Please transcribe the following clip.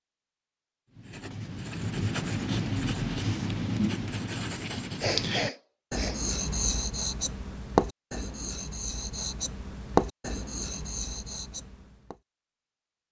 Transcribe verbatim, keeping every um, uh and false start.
(no speech)